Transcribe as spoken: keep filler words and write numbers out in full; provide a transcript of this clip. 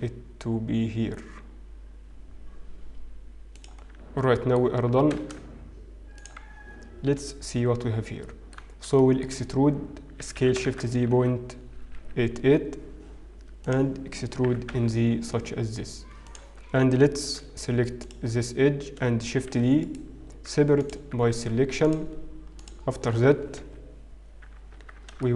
it to be here. Alright, now we are done. Let's see what we have here. So we'll extrude scale shift zero point eight eight and extrude in Z such as this. And let's select this edge and shift D, separate by selection. After that,